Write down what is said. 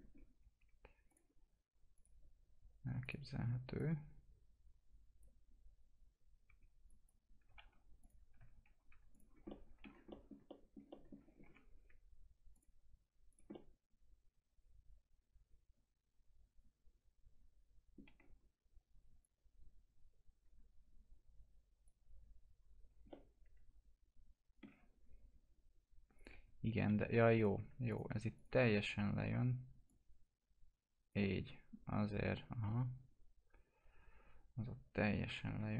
Elképzelhető. Igen, de ja, jó, ez itt teljesen lejön. Így, azért, aha. Az ott teljesen lejön.